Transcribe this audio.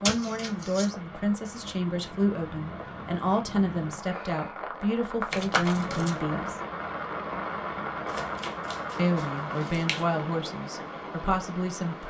One morning the doors of the princess's chambers flew open, and all 10 of them stepped out, beautiful full-grown queen bees. Peony, or band wild horses, or possibly some